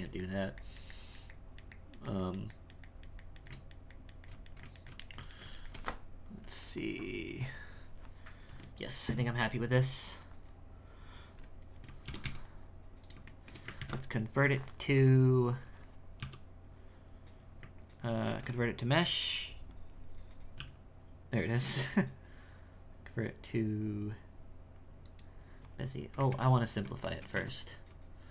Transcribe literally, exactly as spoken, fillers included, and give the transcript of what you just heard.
can't do that. Um, let's see. Yes, I think I'm happy with this. Let's convert it to uh, convert it to mesh. There it is. Convert it to Bezier. Oh, I want to simplify it first.